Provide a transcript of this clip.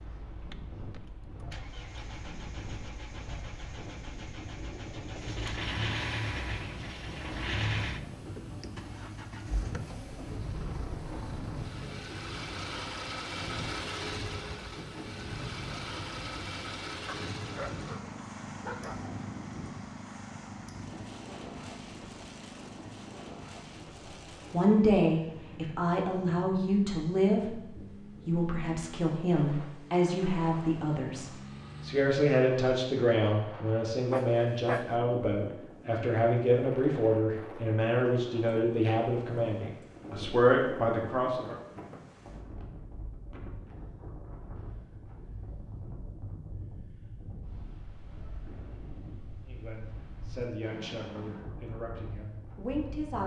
One day, if I allow you to live, you will perhaps kill him as you have the others. Scarcely had it touched the ground when a single man jumped out of the boat after having given a brief order in a manner which denoted the habit of commanding. I swear it by the cross of her. England, said the young shepherd, interrupting him. Winked his eye.